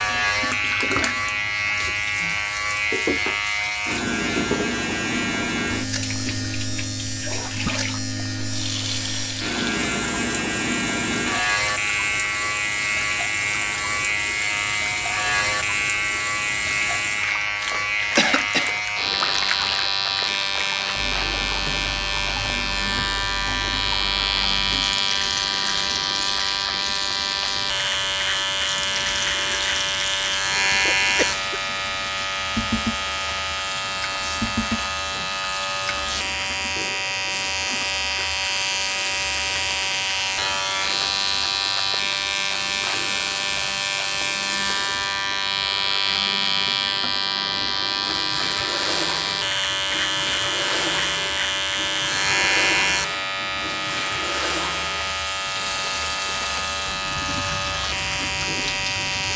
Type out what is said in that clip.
(no speech)